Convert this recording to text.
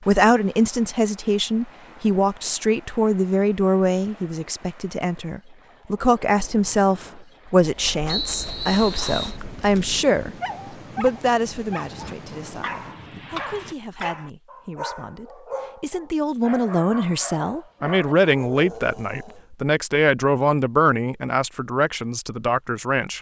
Without an instant's hesitation, he walked straight toward the very doorway he was expected to enter. Lecoq asked himself, was it chance? I hope so. I am sure. But that is for the magistrate to decide. How could he have had me? He responded. Isn't the old woman alone in her cell? I made Reading late that night. The next day I drove on to Burney and asked for directions to the doctor's ranch.